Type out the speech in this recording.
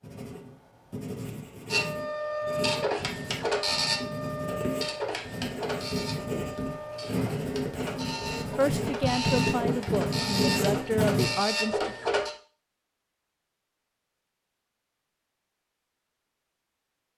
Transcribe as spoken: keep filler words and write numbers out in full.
First began to apply the book from the director of the Art Institute.